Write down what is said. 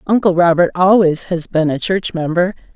Uncle Robert always has been a church member,